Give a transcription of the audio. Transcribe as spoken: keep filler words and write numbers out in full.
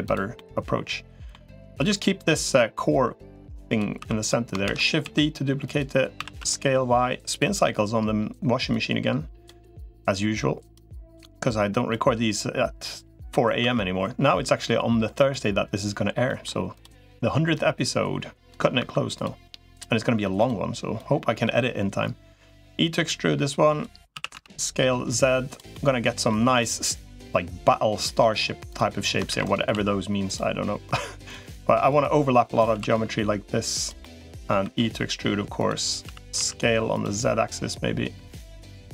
a better approach. I'll just keep this uh, core thing in the center there. Shift D to duplicate the scale Y spin cycles on the washing machine again, as usual, because I don't record these at four A M anymore. Now it's actually on the Thursday that this is going to air, so the hundredth episode, cutting it close now, and it's going to be a long one, so hope I can edit in time. E to extrude this one, scale Z. I'm going to get some nice like battle starship type of shapes here, whatever those means, I don't know. But I want to overlap a lot of geometry like this, and E to extrude, of course, scale on the Z axis maybe.